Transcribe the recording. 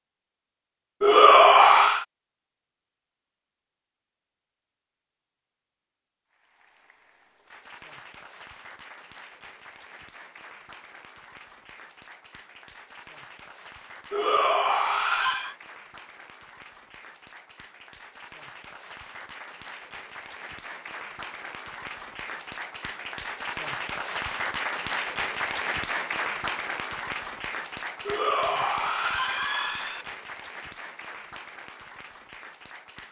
(no speech)